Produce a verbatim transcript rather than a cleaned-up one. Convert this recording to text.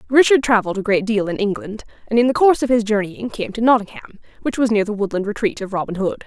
Richard travelled a great deal in England, and in the course of his journeying came to Nottingham, which was near the woodland retreat of Robin Hood.